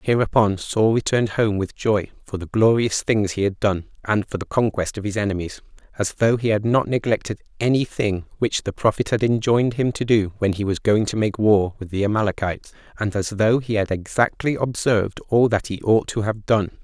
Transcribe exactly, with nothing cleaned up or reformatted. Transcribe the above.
Hereupon Saul returned home with joy for the glorious things he had done, and for the conquest of his enemies, as though he had not neglected anything which the prophet had enjoined him to do when he was going to make war with the Amalekites, and as though he had exactly observed all that he ought to have done.